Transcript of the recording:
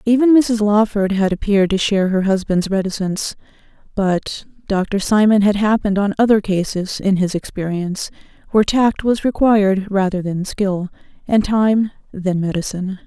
Even Mrs. Lawford had appeared to share her husband's reticence, but Dr. Simon had happened on other cases, in his experience, where tact was required rather than skill, and time than medicine.